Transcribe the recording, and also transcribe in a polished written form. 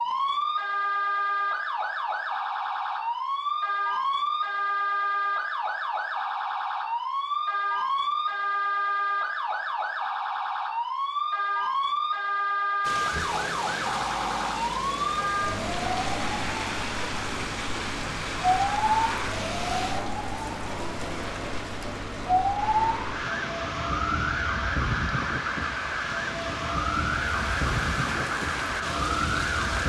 (no speech)